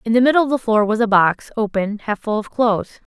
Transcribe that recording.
In the middle of the floor was a box, open, half full of clothes.